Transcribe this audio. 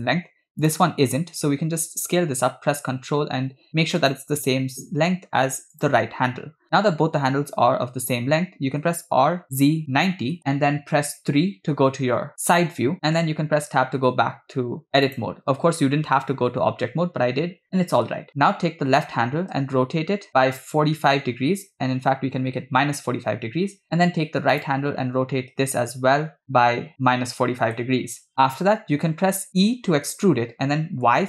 length. This one isn't, so we can just scale this up, press Ctrl and make sure that it's the same length as the right handle. Now that both the handles are of the same length, you can press RZ90 and then press 3 to go to your side view, and then you can press tab to go back to edit mode. Of course, you didn't have to go to object mode, but I did, and it's all right. Now take the left handle and rotate it by 45 degrees, and in fact we can make it minus 45 degrees, and then take the right handle and rotate this as well by minus 45 degrees. After that, you can press E to extrude it and then Y